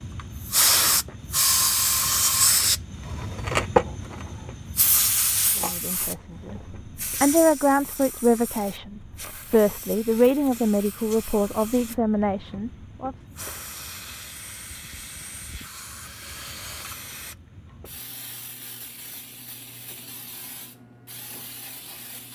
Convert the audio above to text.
And there are grounds for its revocation. Firstly, the reading of the medical report of the examination